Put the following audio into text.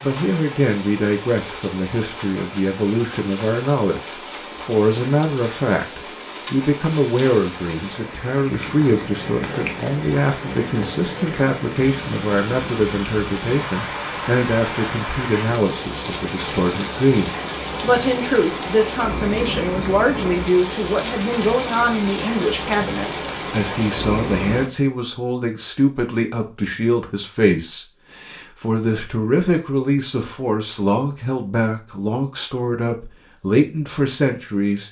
But here again we digress from the history of the evolution of our knowledge, for as a matter of fact, we become aware of dreams entirely free of distortion only after the consistent application of our method of interpretation and after complete analysis of the distorted dream. But in truth, this consummation was largely due to what had been going on in the English cabinet. As he saw the hands he was holding stupidly up to shield his face. For this terrific release of force long held back, long stored up, latent for centuries,